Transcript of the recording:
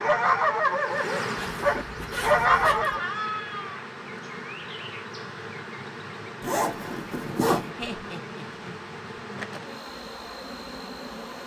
(no speech)